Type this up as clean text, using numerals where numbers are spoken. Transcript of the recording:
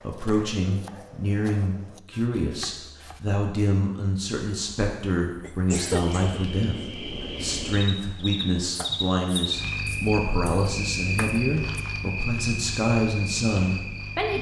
Approaching, nearing, curious, thou dim, uncertain spectre, bringest thou life or death? Strength, weakness, blindness, more paralysis and heavier, or placid skies and sun?